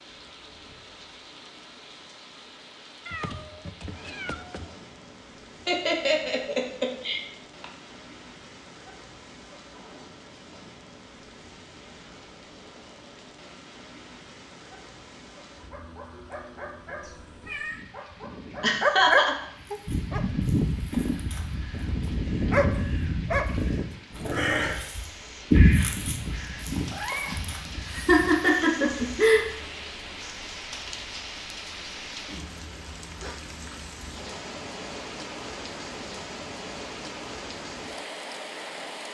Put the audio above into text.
(no speech)